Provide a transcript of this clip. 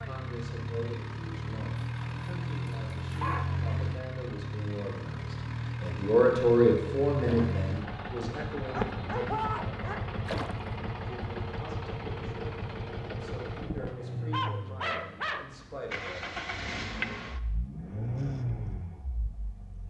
Congress had voted each month. Propaganda was being organized, and the oratory of 4 Minutemen was echoing from so Peter was free to admire in spite of it.